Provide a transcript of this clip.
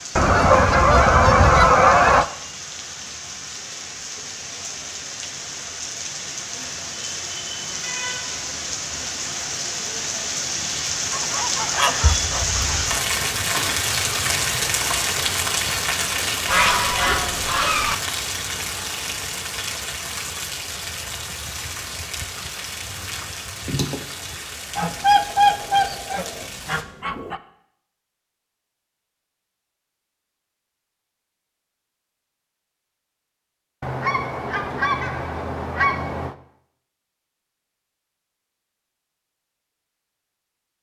(no speech)